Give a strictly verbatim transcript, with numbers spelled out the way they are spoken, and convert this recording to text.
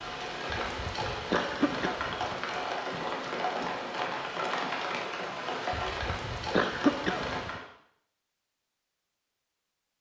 (no speech)